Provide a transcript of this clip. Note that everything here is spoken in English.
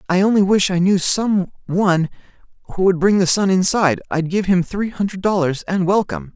I only wish I knew someone who would bring the son inside. I'd give him $300 and welcome.